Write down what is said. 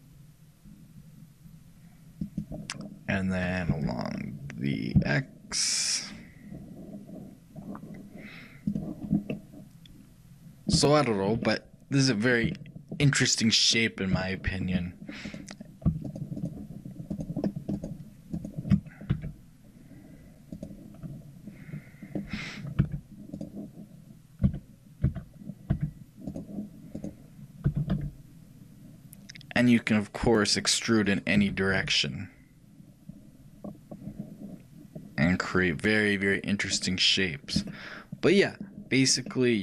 And then along the X. So I don't know, but this is a very interesting shape in my opinion. And you can of course extrude in any direction and create very, very interesting shapes. But yeah, basically